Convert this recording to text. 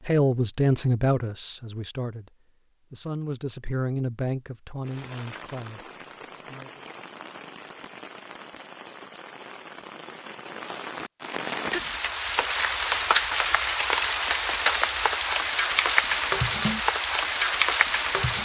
Hail was dancing about us as we started. The sun was disappearing in a bank of tawny orange cloud.